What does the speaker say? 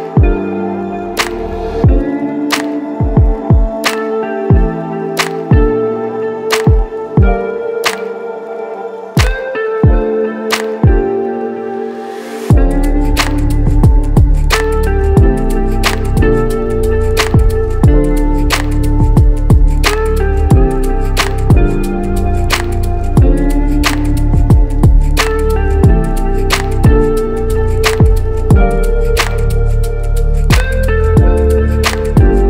(no speech)